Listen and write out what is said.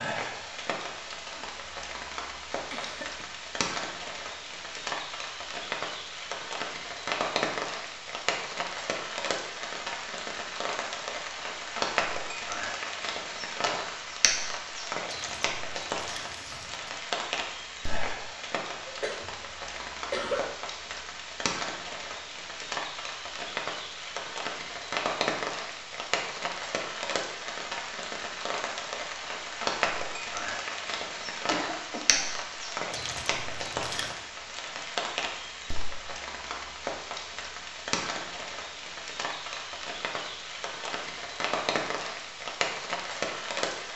(no speech)